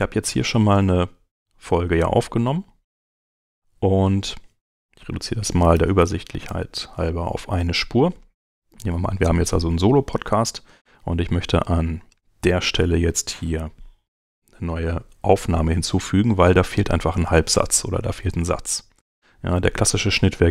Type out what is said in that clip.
Ich habe jetzt hier schon mal eine Folge ja aufgenommen und ich reduziere das mal der Übersichtlichkeit halber auf eine Spur. Nehmen wir mal an, wir haben jetzt also einen Solo-Podcast und ich möchte an der Stelle jetzt hier eine neue Aufnahme hinzufügen, weil da fehlt einfach ein Halbsatz oder da fehlt ein Satz. Ja, der klassische Schnitt wäre